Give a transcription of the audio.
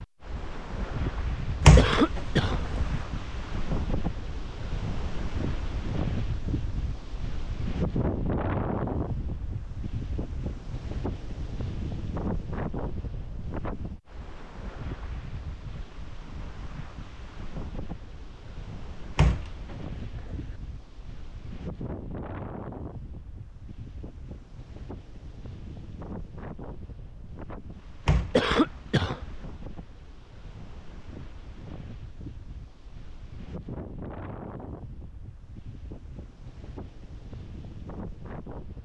(no speech)